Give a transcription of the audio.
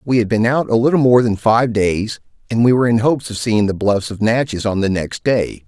We had been out a little more than 5 days, and we were in hopes of seeing the Bluffs of Natchez on the next day.